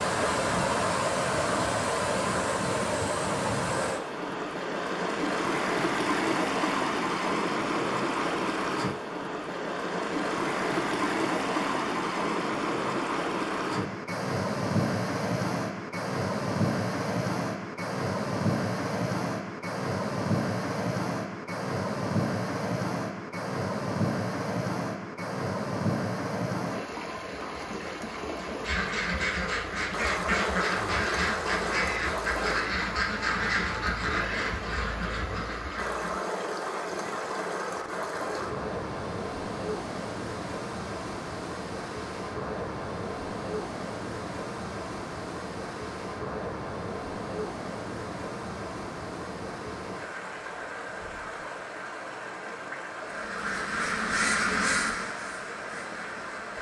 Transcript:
(no speech)